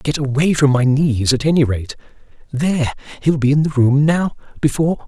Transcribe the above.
Get away from my knees at any rate. There, he'll be in the room now, before